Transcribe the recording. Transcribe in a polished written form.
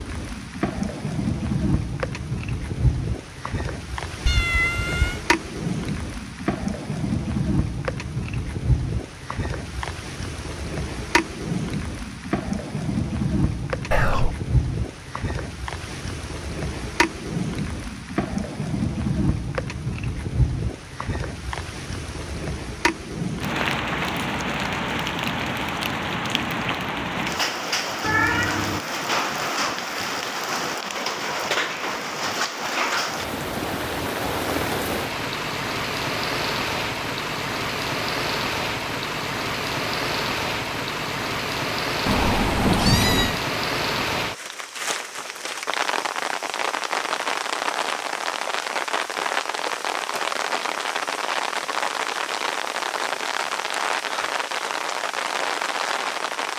(no speech)